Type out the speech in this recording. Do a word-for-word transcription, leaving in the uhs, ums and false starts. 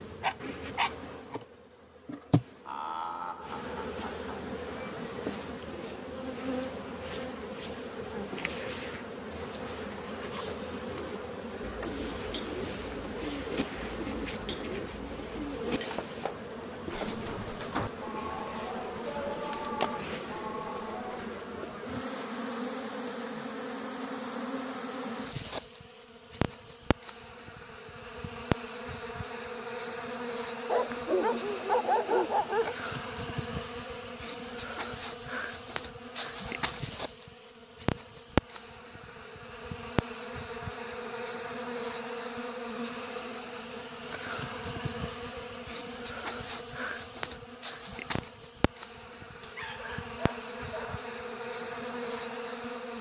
(no speech)